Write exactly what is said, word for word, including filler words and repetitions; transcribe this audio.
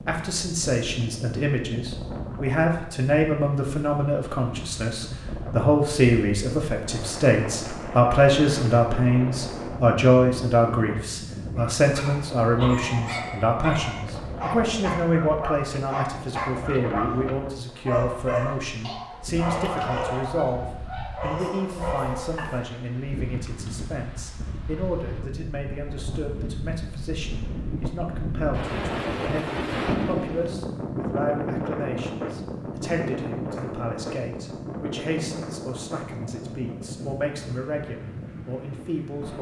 After sensations and images, we have, to name among the phenomena of consciousness, the whole series of affective states, our pleasures and our pains, our joys and our griefs, our sentiments, our emotions and our passions. The question of knowing what place in our metaphysical theory we ought to secure for emotion seems difficult to resolve, and we even find some pleasure in leaving it in suspense, in order that it may be understood that a metaphysician is not compelled to interpret everything. The populace, with loud acclamations, attended him to the palace gate, which hastens or slackens its beats, or makes them irregular, or enfeebles